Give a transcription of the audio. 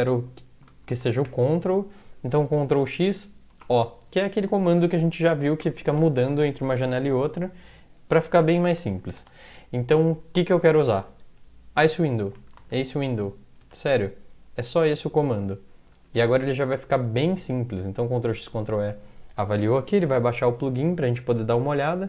quero que seja o Ctrl, então Ctrl X, O, que é aquele comando que a gente já viu que fica mudando entre uma janela e outra, para ficar bem mais simples. Então, o que eu quero usar? Ace Window, sério, é só esse o comando. E agora ele já vai ficar bem simples, então Ctrl X, Ctrl E avaliou aqui, ele vai baixar o plugin para a gente poder dar uma olhada.